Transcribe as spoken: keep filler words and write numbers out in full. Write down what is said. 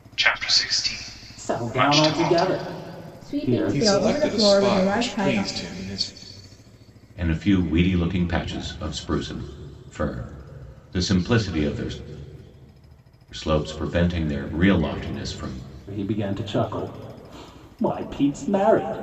Chapter sixteen. Settle down altogether. Sweeping the floor over the floor with a rush python. And a few weedy-looking patches of spruce and fir. The simplicity of their slopes preventing their real loftiness from... He began to chuckle. Why, Pete's married.